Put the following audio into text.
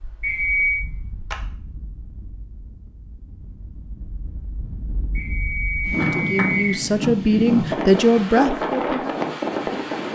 To give you such a beating that your breath will